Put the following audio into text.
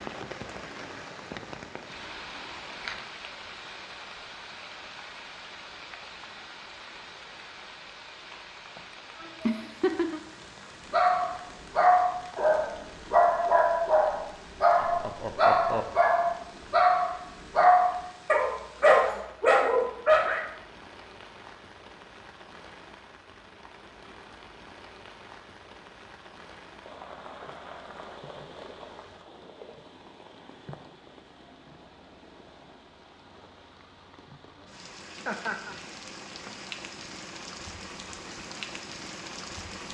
Ha ha ha.